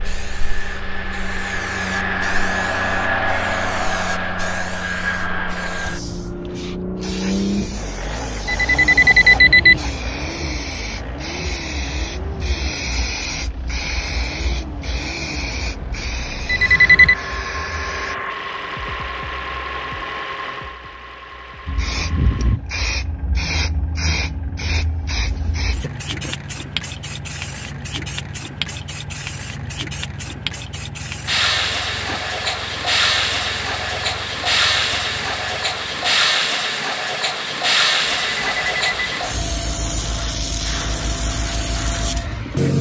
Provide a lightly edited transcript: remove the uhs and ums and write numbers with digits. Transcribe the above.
(no speech)